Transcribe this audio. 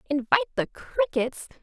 Invite the crickets?